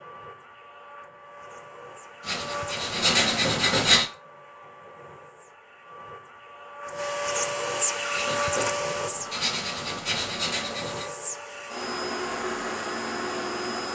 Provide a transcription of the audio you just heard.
(no speech)